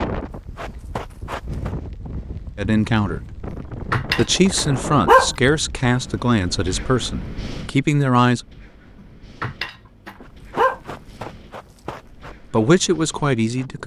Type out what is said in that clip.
had encountered. The chiefs in front scarce cast a glance at his person, keeping their eyes, but which it was quite easy to